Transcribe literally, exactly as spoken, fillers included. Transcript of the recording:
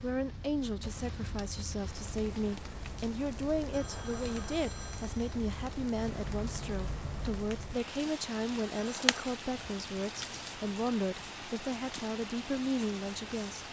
were an angel to sacrifice yourself to save me, and your doing it the way you did has made me a happy man at one stroke." Afterward there came a time when Annesley called back those words, and wondered if they had held a deeper meaning than she guessed.